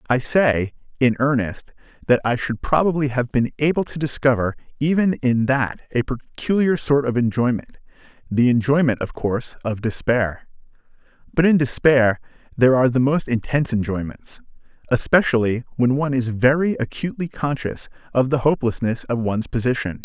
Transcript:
I say, in earnest, that I should probably have been able to discover, even in that, a peculiar sort of enjoyment, the enjoyment, of course, of despair. But in despair, there are the most intense enjoyments, especially when one is very acutely conscious of the hopelessness of one's position.